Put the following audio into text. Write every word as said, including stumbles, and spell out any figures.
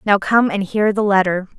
Now come and hear the letter.